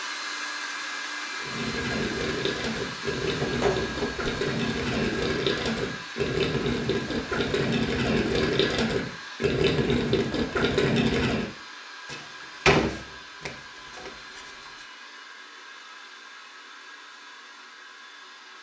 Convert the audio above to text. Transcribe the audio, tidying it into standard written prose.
(no speech)